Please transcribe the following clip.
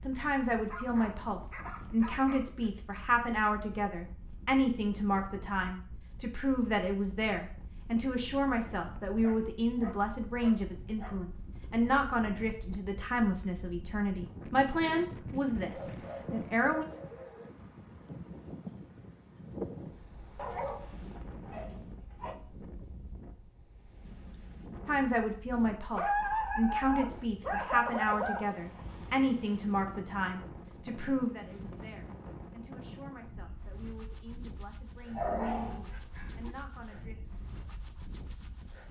Sometimes I would feel my pulse and count its beats for half an hour together, anything to mark the time, to prove that it was there, and to assure myself that we were within the blessed range of its influence, and not gone adrift into the timelessness of eternity. My plan was this, that Erwin... Sometimes I would feel my pulse and count its beats for half an hour together, anything to mark the time, to prove that it was there, and to assure myself that we were within the blessed range of eternity, and not gone adrift into